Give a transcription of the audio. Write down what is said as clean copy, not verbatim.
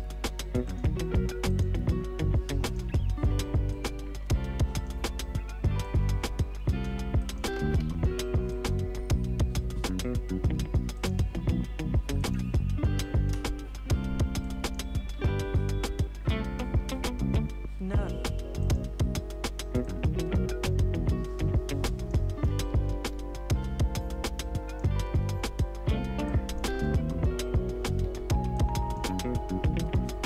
(no speech)